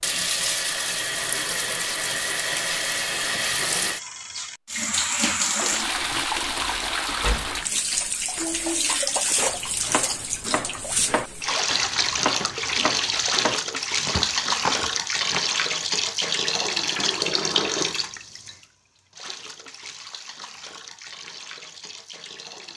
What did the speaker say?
(no speech)